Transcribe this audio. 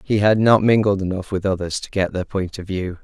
He had not mingled enough with others to get their point of view.